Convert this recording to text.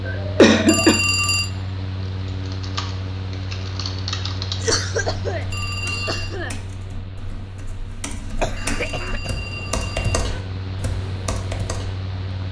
(no speech)